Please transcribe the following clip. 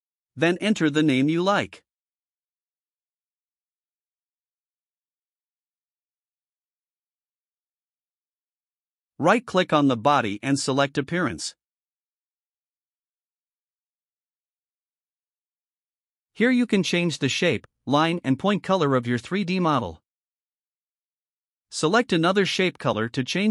Then enter the name you like. Right-click on the body and select Appearance. Here you can change the shape, line and point color of your 3D model. Select another shape color to change